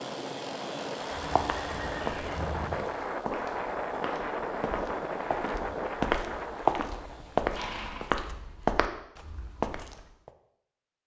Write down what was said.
(no speech)